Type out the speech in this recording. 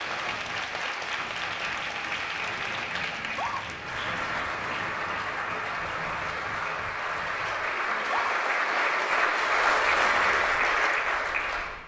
(no speech)